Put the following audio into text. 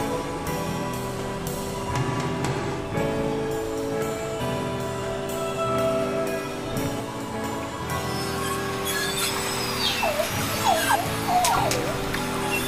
(no speech)